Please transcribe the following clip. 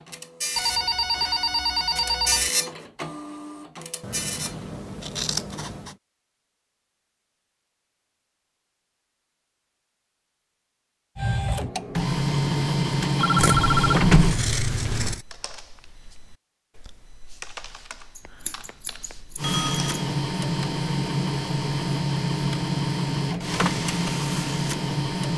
(no speech)